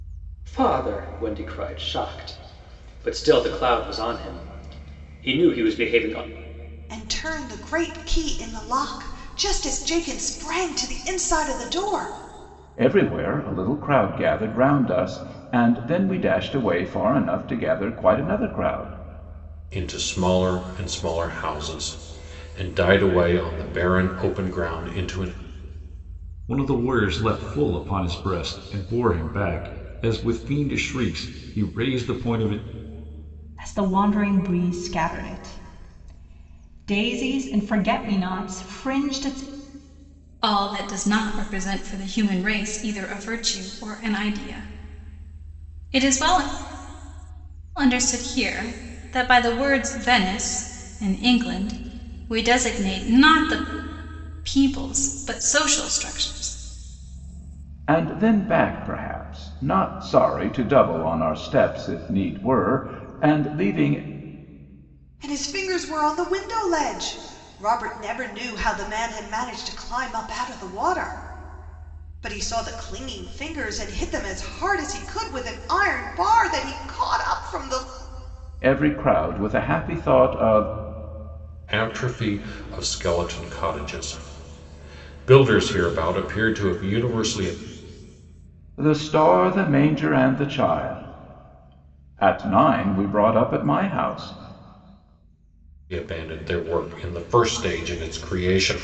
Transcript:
"Father!" Wendy cried, shocked. But still the cloud was on him. He knew he was behaving and turned the great key in the lock just as Jakin sprang to the inside of the door. Everywhere a little crowd gathered round us, and then we dashed away far enough to gather quite another crowd. Into smaller and smaller houses, and died away on the barren open ground into an... One of the warriors leapt full upon his breast and bore him back, as with fiendish shrieks he raised the point of it as the wandering breeze scattered it. Daisies and forget-me-nots fringed its... all that does not represent for the human race either a virtue or an idea. It is well understood here that by the words Venice and England we designate not the peoples but social structures. And then back, perhaps, not sorry to double on our steps if need were, and leaving... And his fingers were on the window ledge. Robert never knew how the man had managed to climb up out of the water. But he saw the clinging fingers and hit them as hard as he could with an iron bar that he caught up from the... Every crowd with a happy thought of... atrophy of skeleton cottages. Builders hereabout appeared to have universally... the star, the manger, and the child. At 9 we brought up at my house. Abandoned their work in the first stage in its creation.